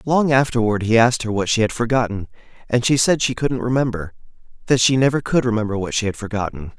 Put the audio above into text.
Long afterward he asked her what she had forgotten, and she said she couldn't remember, that she never could remember what she had forgotten.